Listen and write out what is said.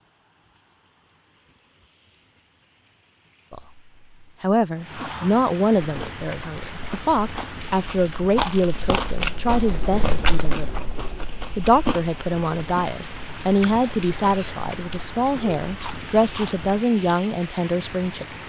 However, not one of them was very hungry. The fox, after a great deal of coaxing, tried his best to eat a little. The doctor had put him on a diet, and he had to be satisfied with a small hare dressed with a dozen young and tender spring chickens.